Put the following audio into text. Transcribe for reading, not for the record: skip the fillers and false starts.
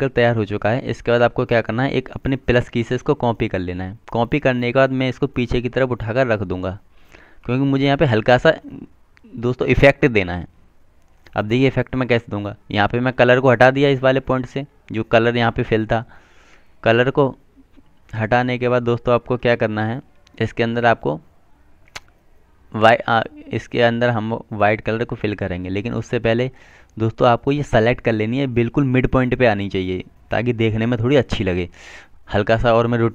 Circle तैयार हो चुका है। इसके बाद आपको क्या करना है, एक अपने प्लस की से इसको कॉपी कर लेना है। कॉपी करने के बाद मैं इसको पीछे की तरफ उठाकर रख दूंगा, क्योंकि मुझे यहाँ पे हल्का सा दोस्तों इफेक्ट देना है। अब देखिए इफेक्ट मैं कैसे दूंगा, यहाँ पे मैं कलर को हटा दिया इस वाले पॉइंट से, जो कलर यहाँ पे फिल था। कलर को हटाने के बाद दोस्तों आपको क्या करना है, इसके अंदर आपको इसके अंदर हम वाइट कलर को फिल करेंगे। लेकिन उससे पहले दोस्तों आपको ये सेलेक्ट कर लेनी है, बिल्कुल मिड पॉइंट पे आनी चाहिए ताकि देखने में थोड़ी अच्छी लगे। हल्का सा और मैं